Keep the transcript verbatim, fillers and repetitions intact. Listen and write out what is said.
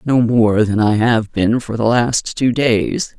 no more than I have been for the last two days.